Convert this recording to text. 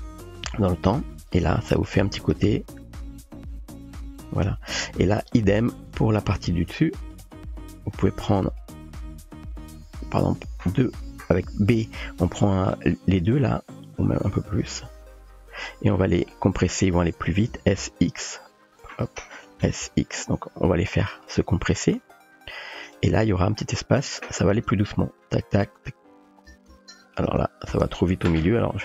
dans le temps. Et là, ça vous fait un petit côté. Voilà. Et là, idem pour la partie du dessus. Vous pouvez prendre, par exemple, 2 avec B. On prend les deux là, ou même un peu plus. Et on va les compresser, ils vont aller plus vite. SX. Hop. SX. Donc on va les faire se compresser. Et là, il y aura un petit espace. Ça va aller plus doucement. Tac, tac, tac. Alors là, ça va trop vite au milieu. Alors